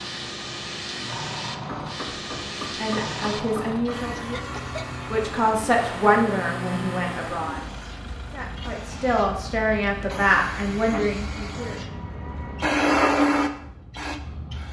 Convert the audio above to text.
and of his unusual teeth, which caused such wonder when he went abroad. He sat quite still, staring at the bat and wondering if he heard.